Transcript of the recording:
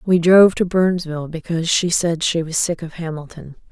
We drove to Burnsville because she said she was sick of Hamilton.